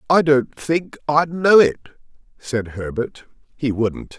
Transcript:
"I don't think I'd know it," said Herbert. He wouldn't.